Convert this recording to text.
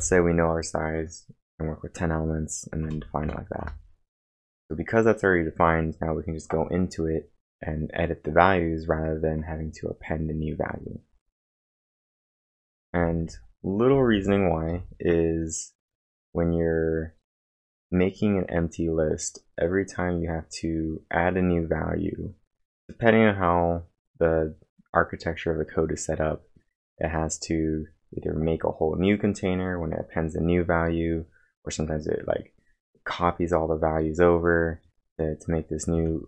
say we know our size and work with 10 elements and then define it like that. So because that's already defined, now we can just go into it and edit the values rather than having to append a new value. And little reasoning why is when you're making an empty list, every time you have to add a new value, depending on how the architecture of the code is set up, it has to either make a whole new container when it appends a new value, or sometimes it like copies all the values over to make this new